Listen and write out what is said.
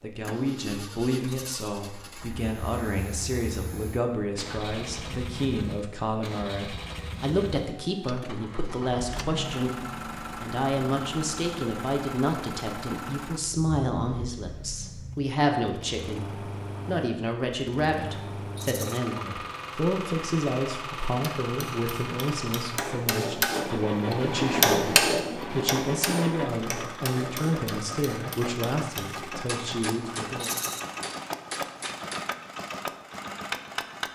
The Galwegian, believing it so, began uttering a series of lugubrious cries, the keen of Connemara. I looked at the keeper when he put the last question, and I am much mistaken if I did not detect an evil smile on his lips. We have no chicken, not even a wretched rabbit, said the landlord. Philip fixed his eyes upon her with an earnestness from which the one moment she shrank, but she instantly got out and returned him a stare which lasted till she reached the door.